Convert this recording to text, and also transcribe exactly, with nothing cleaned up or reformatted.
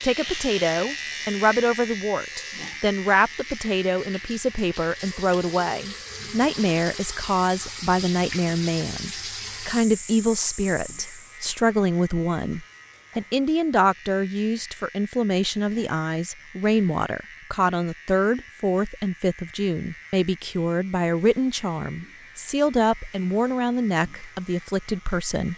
Take a potato and rub it over the wart. Then wrap the potato in a piece of paper and throw it away. Nightmare is caused by the nightmare man, a kind of evil spirit struggling with one. An Indian doctor used for inflammation of the eyes rainwater caught on the third, fourth, and fifth of June may be cured by a written charm, sealed up and worn around the neck of the afflicted person.